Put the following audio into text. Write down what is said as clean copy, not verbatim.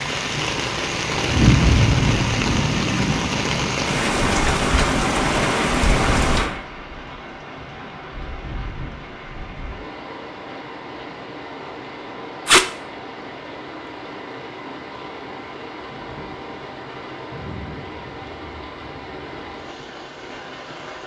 (no speech)